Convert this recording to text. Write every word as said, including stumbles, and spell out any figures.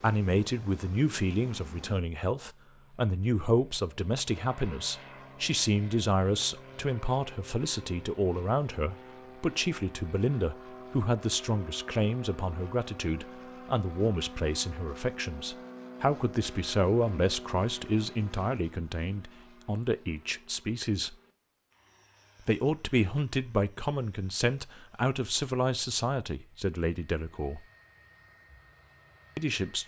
Animated with the new feelings of returning health and the new hopes of domestic happiness, she seemed desirous to impart her felicity to all around her, but chiefly to Belinda, who had the strongest claims upon her gratitude and the warmest place in her affections. How could this be so unless Christ is entirely contained under each species? "They ought to be hunted by common consent out of civilized society," said Lady Delacour. Her ladyship's